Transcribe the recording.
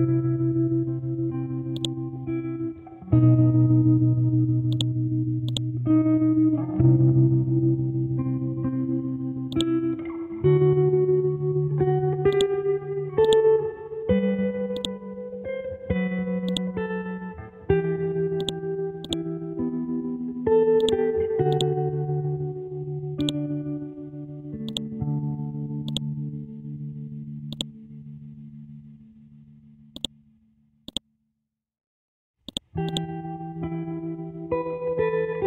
(no speech)